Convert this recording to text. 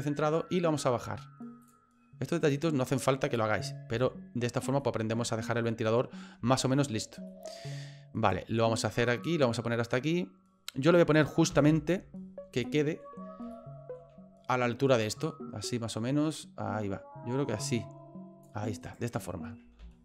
centrado y lo vamos a bajar. Estos detallitos no hacen falta que lo hagáis, pero de esta forma pues aprendemos a dejar el ventilador más o menos listo. Vale, lo vamos a hacer aquí, lo vamos a poner hasta aquí. Yo lo voy a poner justamente que quede a la altura de esto, así más o menos, ahí va. Yo creo que así, ahí está, de esta forma.